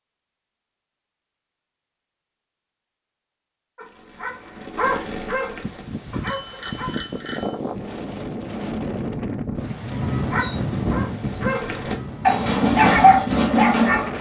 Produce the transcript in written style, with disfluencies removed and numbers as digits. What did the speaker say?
(no speech)